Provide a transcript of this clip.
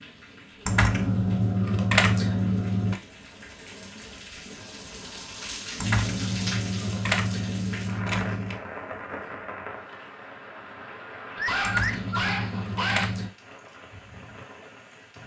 (no speech)